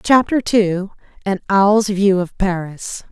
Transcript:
Chapter 2. An Owl's View of Paris.